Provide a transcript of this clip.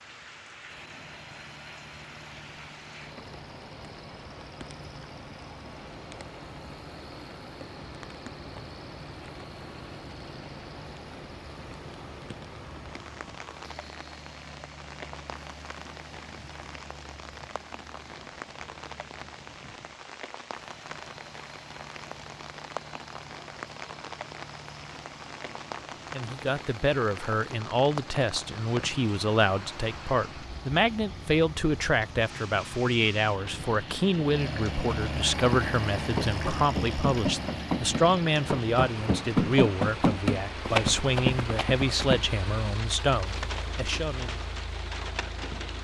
And he got the better of her in all the tests in which he was allowed to take part. The magnet failed to attract after about 48 hours, for a keen-witted reporter discovered her methods and promptly published them. The strong man from the audience did the real work of the act by swinging the heavy sledgehammer on the stone, as shown in